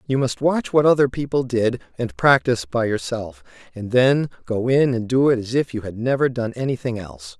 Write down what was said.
You must watch what other people did and practice by yourself, and then go in and do it as if you had never done anything else.